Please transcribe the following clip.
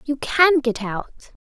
You can get out.